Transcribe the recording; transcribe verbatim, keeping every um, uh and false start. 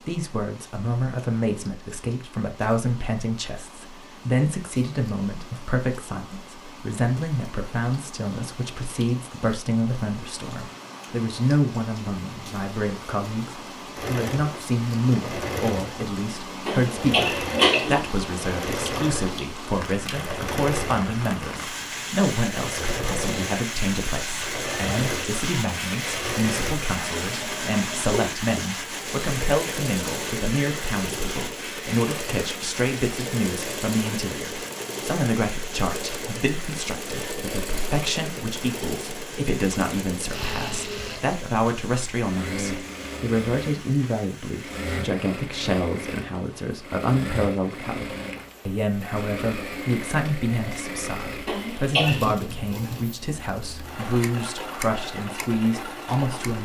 These words, a murmur of amazement escaped from a thousand panting chests. Then succeeded a moment of perfect silence, resembling that profound stillness which precedes the bursting of a thunderstorm. There was no one among them, my brave colleagues, who had not seen the moon, or, at least, heard speak. That was reserved exclusively for resident or corresponding members. No one else could possibly have obtained a place, and the city magnates, municipal councillors, and select men were compelled to mingle with a mere townspeople in order to catch stray bits of news from the interior. Some demographic charts have been constructed with a perfection which equals, if it does not even surpass, that of our terrestrial maps. They reverted invariably to gigantic shells and howitzers of unparalleled caliber. Again, however, the excitement began to subside. President Barbicane reached his house, bruised, crushed, and squeezed almost to a